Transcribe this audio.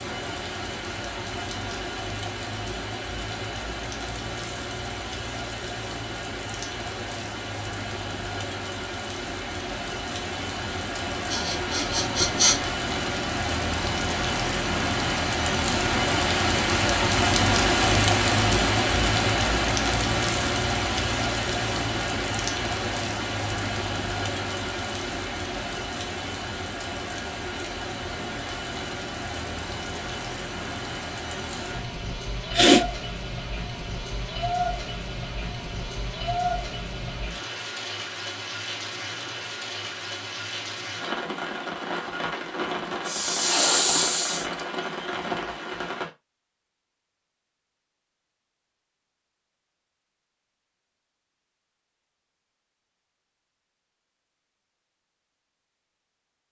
(no speech)